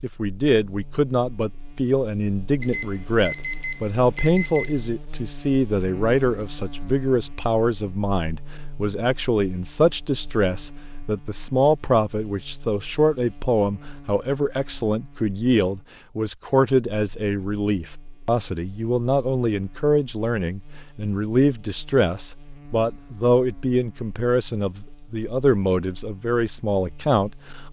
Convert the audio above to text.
If we did, we could not but feel an indignant regret. But how painful is it to see that a writer of such vigorous powers of mind was actually in such distress that the small profit which so short a poem, however excellent, could yield, was courted as a relief. You will not only encourage learning and relieve distress, but, though it be in comparison of the other motives of very small account,